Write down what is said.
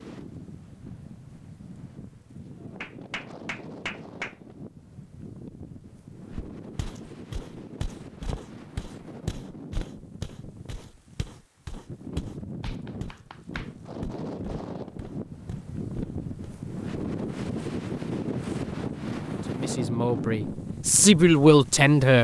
Mrs. Mowbray, Sybil will tend her.